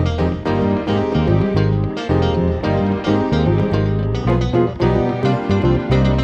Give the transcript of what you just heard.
(no speech)